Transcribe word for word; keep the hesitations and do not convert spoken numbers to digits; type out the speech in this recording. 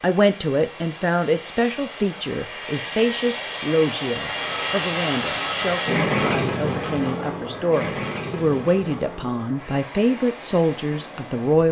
I went to it and found its special feature a spacious loggia, a veranda sheltered by overhanging upper story. We were waited upon by favorite soldiers of the Royal